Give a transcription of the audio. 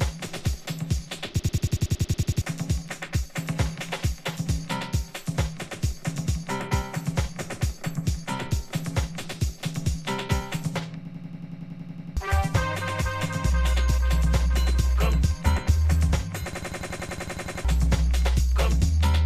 (no speech)